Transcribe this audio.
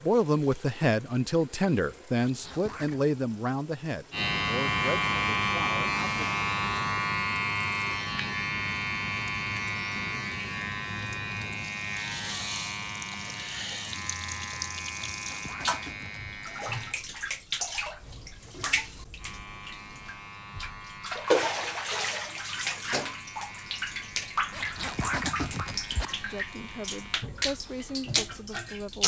Boil them with the head until tender, then split and lay them round the head. Or dredge them with flour projecting covered, thus raising the books above the level